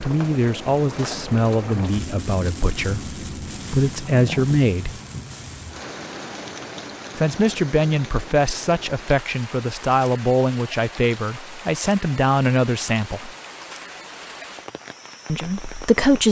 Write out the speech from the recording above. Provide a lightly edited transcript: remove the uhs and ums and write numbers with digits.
To me, there's always the smell of the meat about a butcher, but it's as you're made. Since Mr. Benyon professed such affection for the style of bowling which I favored, I sent him down another sample. The coach